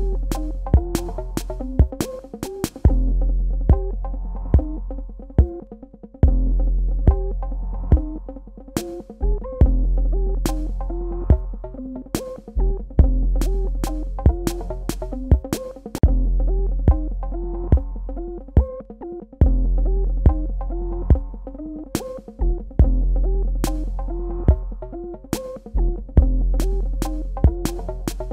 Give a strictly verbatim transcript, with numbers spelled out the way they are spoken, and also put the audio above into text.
(no speech)